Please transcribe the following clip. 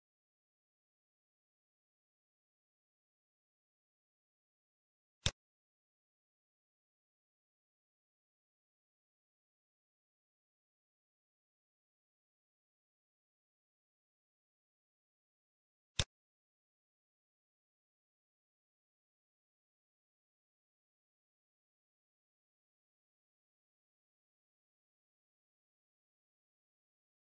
(no speech)